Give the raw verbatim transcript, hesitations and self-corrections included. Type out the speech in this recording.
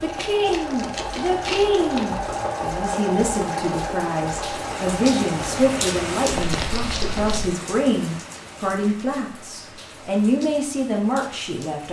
The king! The king! And as he listened to the cries, a vision swifter than lightning flashed across his brain, parting flats. And you may see the marks she left